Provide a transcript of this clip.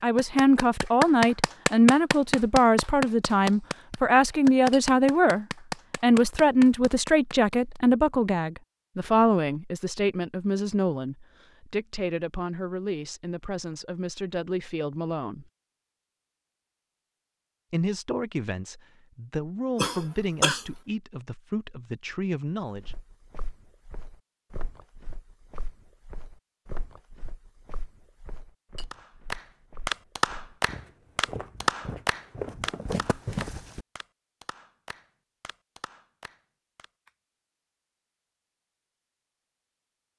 I was handcuffed all night and manacled to the bars part of the time for asking the others how they were, and was threatened with a straitjacket and a buckle gag. The following is the statement of Mrs. Nolan, dictated upon her release in the presence of Mr. Dudley Field Malone. In historic events, the rule forbidding us to eat of the fruit of the tree of knowledge